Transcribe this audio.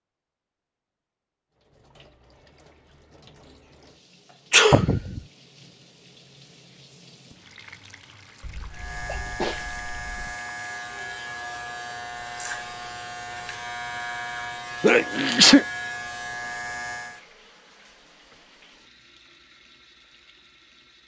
(no speech)